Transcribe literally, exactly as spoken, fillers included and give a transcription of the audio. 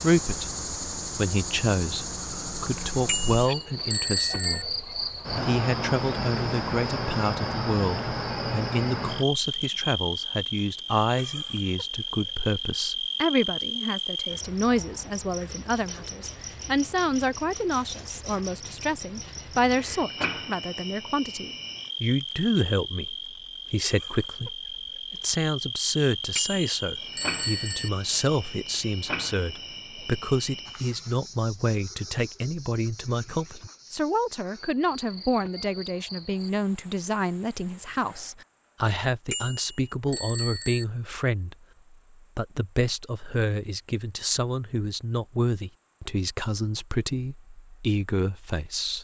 Rupert, when he chose, could talk well and interestingly. He had travelled over the greater part of the world, and in the course of his travels had used eyes and ears to good purpose. Everybody has their taste in noises as well as in other matters, and sounds are quite nauseous, or most distressing, by their sort rather than their quantity. You do help me, he said quickly. It sounds absurd to say so. Even to myself it seems absurd, because it is not my way to take anybody into my confidence. Sir Walter could not have borne the degradation of being known to design letting his house. I have the unspeakable honour of being her friend, but the best of her is given to someone who is not worthy. To his cousin's pretty, eager face.